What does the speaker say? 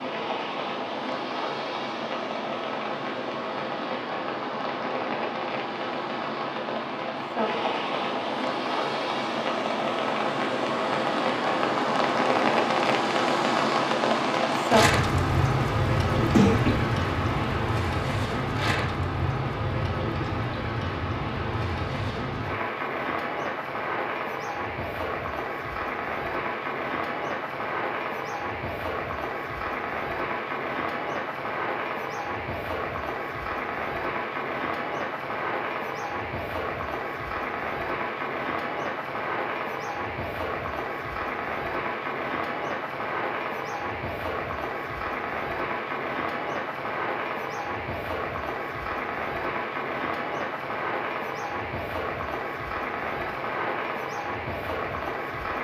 (no speech)